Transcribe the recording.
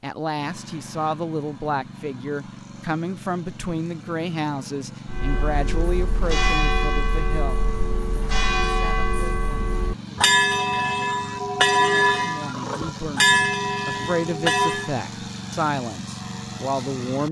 At last he saw the little black figure coming from between the gray houses and gradually approaching the foot of the hill. He burned, afraid of its effect, silence, while the warm